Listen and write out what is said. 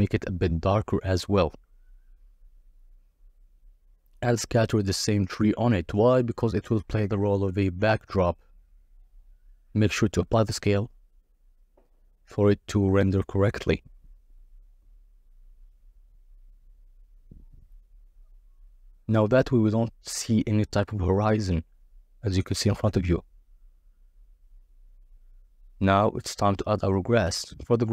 make it a bit darker as well. I'll scatter the same tree on it. Why? Because it will play the role of a backdrop. Make sure to apply the scale for it to render correctly. Now that way we don't see any type of horizon, as you can see in front of you. Now it's time to add our grass. For the